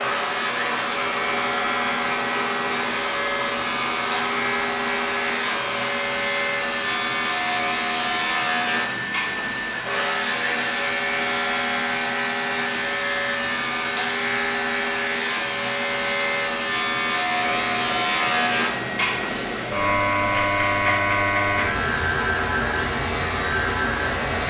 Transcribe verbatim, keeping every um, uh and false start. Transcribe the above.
(no speech)